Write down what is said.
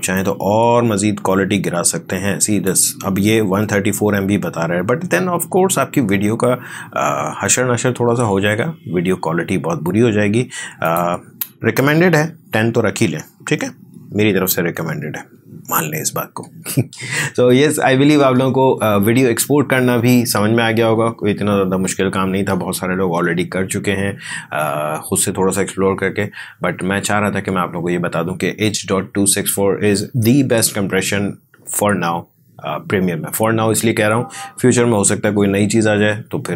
चाहें तो और मज़ीद क्वालिटी गिरा सकते हैं। सी दिस, अब ये 134 MB बता रहा है, बट देन ऑफ कोर्स आपकी वीडियो का हशर नशर थोड़ा सा हो जाएगा, वीडियो क्वालिटी बहुत बुरी हो जाएगी। रिकमेंडेड है 10 तो रख ही लें, ठीक है, मेरी तरफ से रिकमेंडेड है, मान लें इस बात को। सो यस, आई बिलीव आप लोगों को वीडियो एक्सपोर्ट करना भी समझ में आ गया होगा, कोई इतना ज़्यादा मुश्किल काम नहीं था, बहुत सारे लोग ऑलरेडी कर चुके हैं खुद से थोड़ा सा एक्सप्लोर करके, बट मैं चाह रहा था कि मैं आप लोगों को ये बता दूं कि H.264 is the best compression for now premiere में। फॉर नाउ इसलिए कह रहा हूँ, फ्यूचर में हो सकता है कोई नई चीज़ आ जाए तो फिर